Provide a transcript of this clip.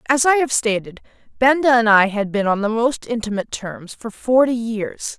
As I have stated, Benda and I had been on the most intimate terms for 40 years.